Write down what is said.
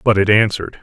But it answered,